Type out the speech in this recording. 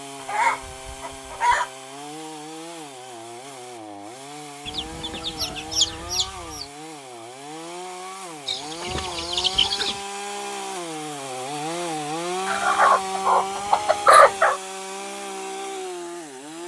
(no speech)